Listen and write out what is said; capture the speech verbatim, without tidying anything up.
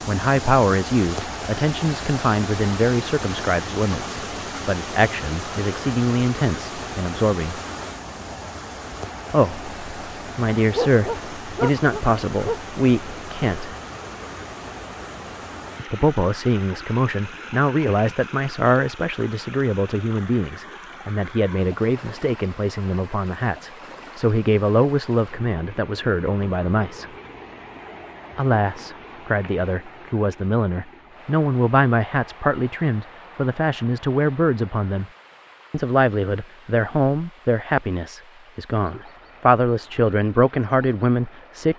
When high power is used, attention is confined within very circumscribed limits, but its action is exceedingly intense and absorbing. Oh, my dear sir, it is not possible. We can't. Popopo, seeing this commotion, now realized that mice are especially disagreeable to human beings, and that he had made a grave mistake in placing them upon the hats, so he gave a low whistle of command that was heard only by the mice. "Alas!" cried the other, who was the milliner, "no one will buy my hats partly trimmed, for the fashion is to wear birds upon them. Means of livelihood, their home, their happiness, is gone. Fatherless children, broken-hearted women, sick